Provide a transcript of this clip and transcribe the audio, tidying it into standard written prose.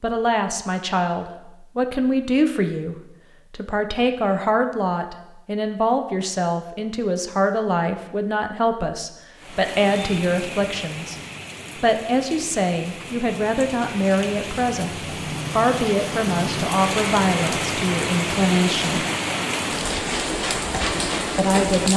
But alas, my child, what can we do for you? To partake our hard lot and involve yourself into as hard a life would not help us, but add to your afflictions. But as you say, you had rather not marry at present. Far be it from us to offer violence to your inclination. But I would not